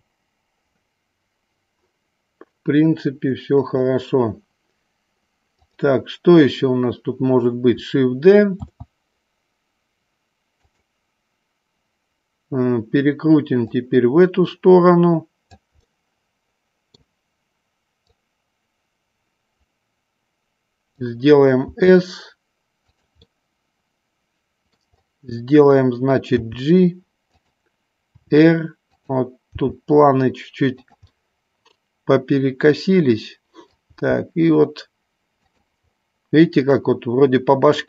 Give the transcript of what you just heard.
В принципе, все хорошо. Так, что еще у нас тут может быть? Shift-D. Перекрутим теперь в эту сторону. Сделаем S. Сделаем, значит, G. R. Вот тут планы чуть-чуть поперекосились. Так, и вот видите, как вот вроде по башке